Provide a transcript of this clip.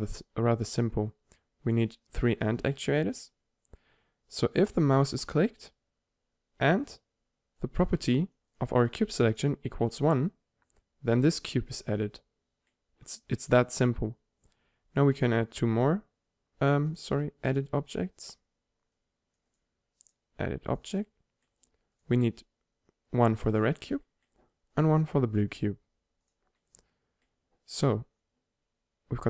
rather simple. We need 3 AND actuators. So if the mouse is clicked and the property of our cube selection equals 1, then this cube is added. It's that simple. Now we can add 2 more added objects. Added object. We need 1 for the red cube and 1 for the blue cube. So we've got